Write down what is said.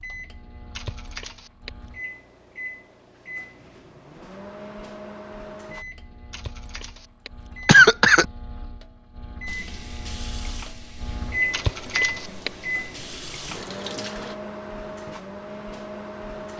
(no speech)